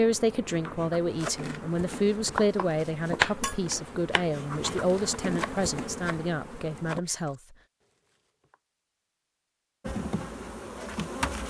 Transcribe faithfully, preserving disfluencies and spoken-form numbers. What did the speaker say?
as they could drink while they were eating, and when the food was cleared away they had a cup apiece of good ale, in which the oldest tenant present, standing up, gave Madam's health.